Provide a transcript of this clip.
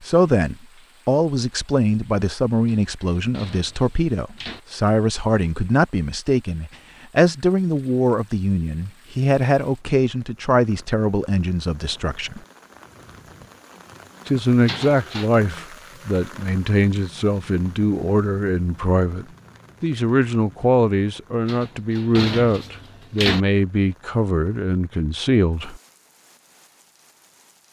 So then, all was explained by the submarine explosion of this torpedo. Cyrus Harding could not be mistaken, as during the War of the Union, he had had occasion to try these terrible engines of destruction. It is an exact life that maintains itself in due order in private. These original qualities are not to be rooted out. They may be covered and concealed.